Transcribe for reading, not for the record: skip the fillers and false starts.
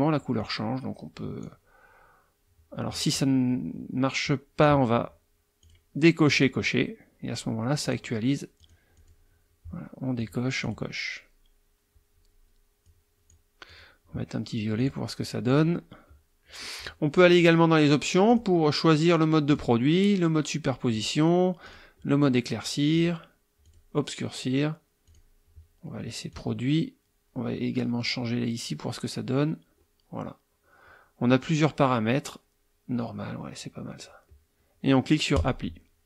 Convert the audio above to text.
La couleur change, donc on peut... Alors si ça ne marche pas, on va décocher, cocher, et à ce moment-là, ça actualise. Voilà, on décoche, on coche. On va mettre un petit violet pour voir ce que ça donne. On peut aller également dans les options pour choisir le mode de produit, le mode superposition, le mode éclaircir, obscurcir. On va laisser produit. On va également changer là ici pour voir ce que ça donne. Voilà. On a plusieurs paramètres. Normal, ouais, c'est pas mal ça. Et on clique sur appli.